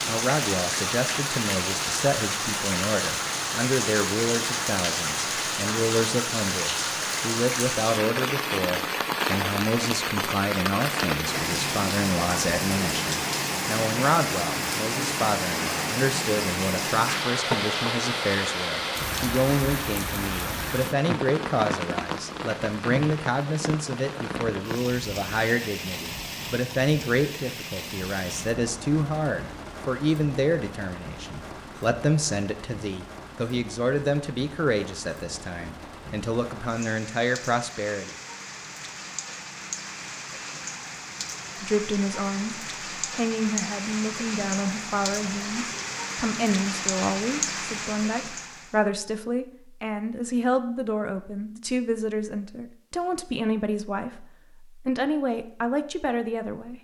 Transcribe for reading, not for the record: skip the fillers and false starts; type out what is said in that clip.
Now Raguel suggested to Moses to set his people in order, under their rulers of thousands and rulers of hundreds, who lived without order before, and how Moses complied in all things with his father-in-law's admonition. Now when Raguel, Moses' father-in-law, understood in what a prosperous condition his affairs were, he willingly came to meet him. But if any great cause arise, let them bring the cognizance of it before the rulers of a higher dignity. But if any great difficulty arise that is too hard for even their determination, let them send it to thee. Though he exhorted them to be courageous at this time, and to look upon their entire prosperity. Drooped in his arms, hanging her head and looking down on her flowering hands. Come in, Mr. Lawley, said Thorndyke, rather stiffly, and, as he held the door open, the two visitors entered. Don't want to be anybody's wife, and anyway, I liked you better the other way.